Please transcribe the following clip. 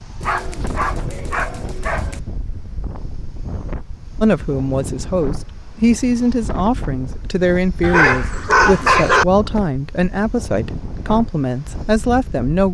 one of whom was his host, he seasoned his offerings to their inferiors with such well-timed and apposite compliments as left them no